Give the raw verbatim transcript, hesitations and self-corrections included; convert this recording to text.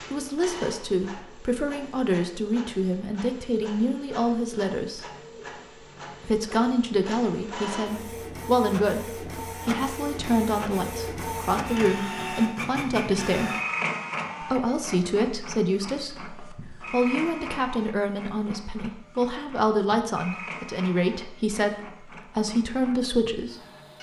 He was listless too, preferring others to read to him and dictating nearly all his letters. If it's gone into the gallery, he said, well and good. He hastily turned on the lights, crossed the room, and climbed up the stair. Oh, I'll see to it, said Eustace. While you and the captain earn an honest penny, we'll have all the lights on, at any rate, he said, as he turned the switches.